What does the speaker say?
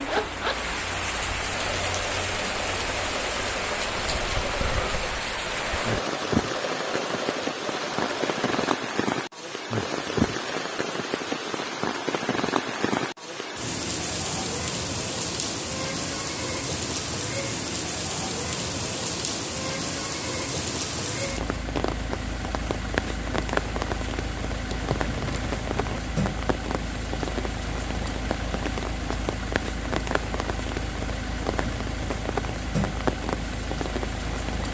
(no speech)